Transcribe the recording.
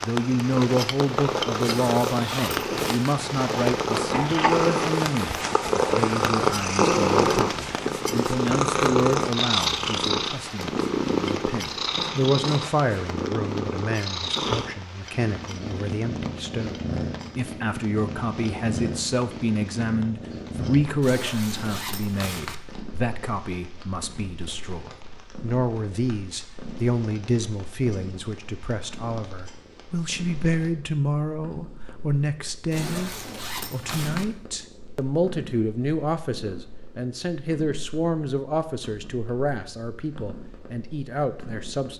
Though you know the whole book of the law by heart, you must not write a single word from the mouth, but raise your eyes to your text, and pronounce the word aloud with your customers and your pen. There was no fire in the room, but a man was crouching mechanically over the empty stove. If after your copy has itself been examined, 3 corrections have to be made. That copy must be destroyed. Nor were these the only dismal feelings which depressed Oliver. Will she be buried tomorrow, or next day, or tonight? A multitude of new offices, and sent hither swarms of officers to harass our people and eat out their substance.